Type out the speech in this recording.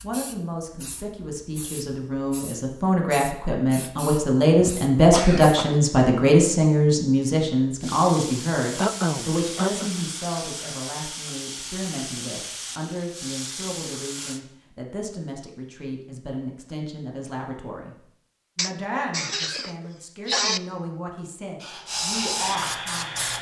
One of the most conspicuous features of the room is the phonograph equipment on which the latest and best productions by the greatest singers and musicians can always be heard, but which Ozzy himself is everlastingly experimenting with, under the incurable delusion that this domestic retreat has been an extension of his laboratory. Madame, he stammered, scarcely knowing what he said. You are